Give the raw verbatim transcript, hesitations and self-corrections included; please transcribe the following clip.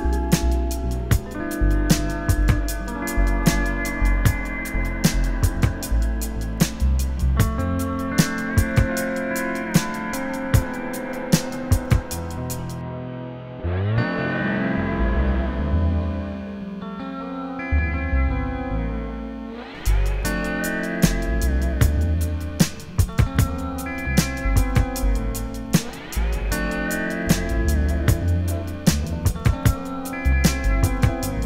(no speech)